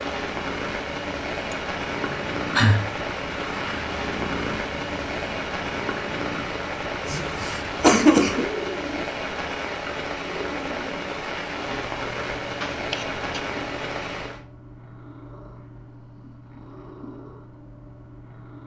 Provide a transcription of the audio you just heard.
(no speech)